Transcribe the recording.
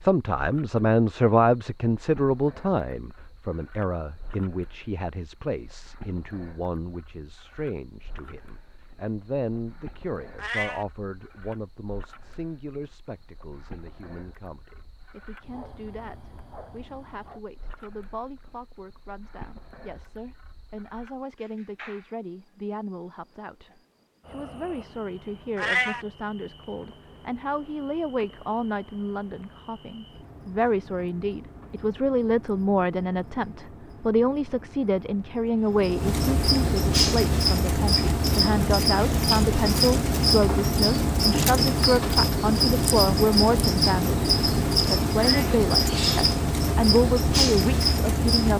Sometimes a man survives a considerable time from an era in which he had his place into one which is strange to him, and then the curious are offered one of the most singular spectacles in the human comedy. If we can't do that, we shall have to wait till the bally clockwork runs down. Yes, sir. And as I was getting the cage ready, the animal helped out. She was very sorry to hear of Mr. Saunders' cold, and how he lay awake all night in London coughing. Very sorry indeed. It was really little more than an attempt, for they only succeeded in carrying away a few pieces of slate from the pantry. The hand got out, found the pencil, broke his nose, and shoved his throat back onto the floor where Morton found it. That's plain as daylight, yes, and Will require weeks of heating up